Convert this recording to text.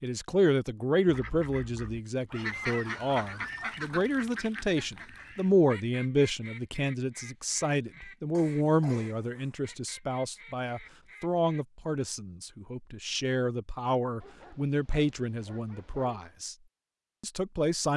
It is clear that the greater the privileges of the executive authority are, the greater is the temptation, the more the ambition of the candidates is excited, the more warmly are their interests espoused by a throng of partisans who hope to share the power when their patron has won the prize. This took place